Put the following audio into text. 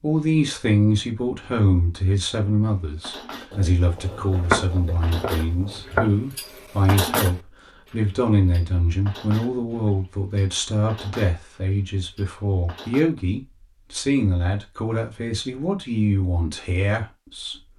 All these things he brought home to his 7 mothers, as he loved to call the 7 wine queens, who, by his help, lived on in their dungeon when all the world thought they had starved to death ages before. The yogi, seeing the lad, called out fiercely, "What do you want here?"